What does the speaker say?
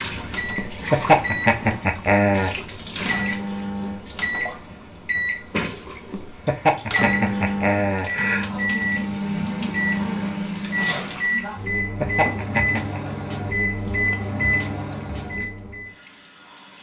(no speech)